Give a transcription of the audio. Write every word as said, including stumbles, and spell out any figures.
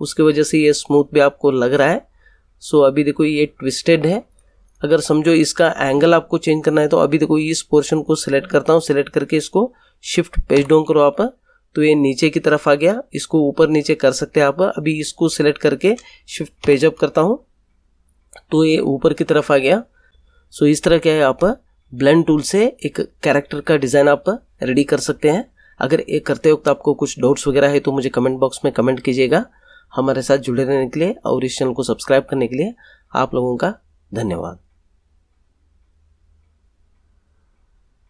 उसकी वजह से ये स्मूथ भी आपको लग रहा है। सो अभी देखो ये ट्विस्टेड है। अगर समझो इसका एंगल आपको चेंज करना है तो अभी देखो इस पोर्शन को सिलेक्ट करता हूँ, सिलेक्ट करके इसको शिफ्ट पेज डाउन करो आप, तो ये नीचे की तरफ आ गया। इसको ऊपर नीचे कर सकते हैं आप। अभी इसको सिलेक्ट करके शिफ्ट पेज अप करता हूँ तो ये ऊपर की तरफ आ गया। सो इस तरह क्या है, आप ब्लेंड टूल से एक कैरेक्टर का डिजाइन आप रेडी कर सकते हैं। अगर ये करते वक्त आपको कुछ डाउट्स वगैरह है तो मुझे कमेंट बॉक्स में कमेंट कीजिएगा। हमारे साथ जुड़े रहने के लिए और इस चैनल को सब्सक्राइब करने के लिए आप लोगों का धन्यवाद।